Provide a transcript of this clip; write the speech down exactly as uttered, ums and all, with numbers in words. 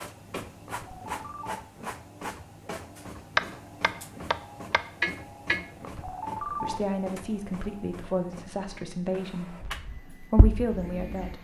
which the eye never sees completely before this disastrous invasion. When we feel them, we are dead.